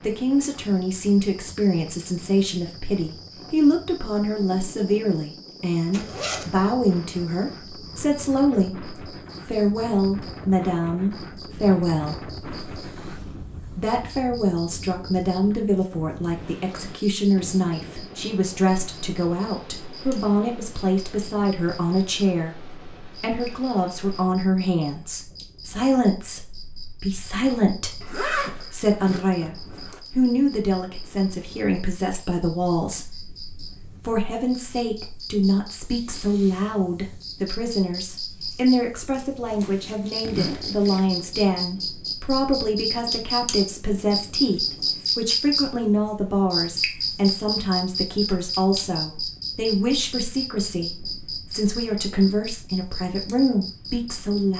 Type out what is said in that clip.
The king's attorney seemed to experience a sensation of pity. He looked upon her less severely, and, bowing to her, said slowly, "Farewell, madame, farewell." That farewell struck Madame de Villefort like the executioner's knife. She was dressed to go out. Her bonnet was placed beside her on a chair, and her gloves were on her hands. "Silence! Be silent!" said Andrea, who knew the delicate sense of hearing possessed by the walls. "For heaven's sake, do not speak so loud." The prisoners, in their expressive language, have named it the Lion's Den, probably because the captives possess teeth which frequently gnaw the bars, and sometimes the keepers also. They wish for secrecy, since we are to converse in a private room. "Speak so loud!"